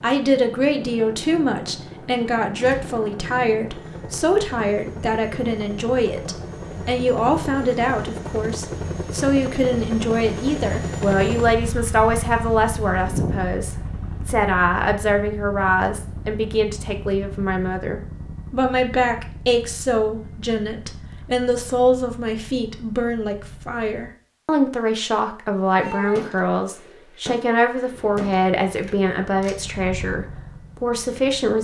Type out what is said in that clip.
I did a great deal too much and got dreadfully tired, so tired that I couldn't enjoy it. And you all found it out, of course, so you couldn't enjoy it either. Well, you ladies must always have the last word, I suppose, said I, observing her rise, and begin to take leave of my mother. But my back aches so, Janet, and the soles of my feet burn like fire. Falling through a shock of light brown curls, shaken over the forehead as it bent above its treasure, bore sufficient